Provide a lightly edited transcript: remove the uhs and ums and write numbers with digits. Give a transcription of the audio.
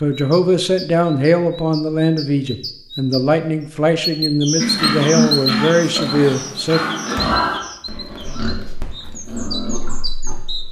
So Jehovah sent down hail upon the land of Egypt, and the lightning flashing in the midst of the hail was very severe,